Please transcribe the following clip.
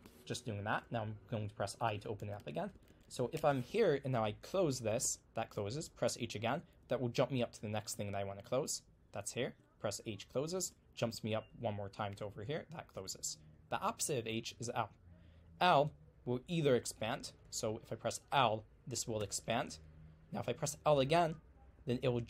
just doing that. Now I'm going to press I to open it up again. So if I'm here and now I close this, that closes, press H again, that will jump me up to the next thing that I want to close. That's here, press H closes, jumps me up one more time to over here, that closes. The opposite of H is L. L will either expand, so if I press L, this will expand. Now if I press L again, then it will